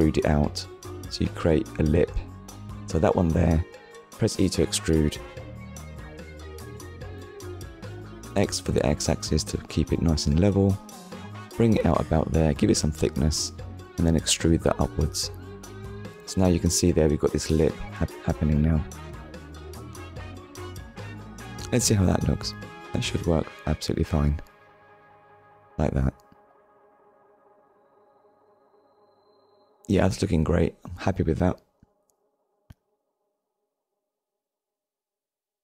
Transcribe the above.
extrude it out. So you create a lip. So that one there, press E to extrude. X for the x-axis to keep it nice and level. Bring it out about there, give it some thickness, and then extrude that upwards. So now you can see there we've got this lip happening now. Let's see how that looks. That should work absolutely fine. Like that. Yeah, that's looking great. I'm happy with that.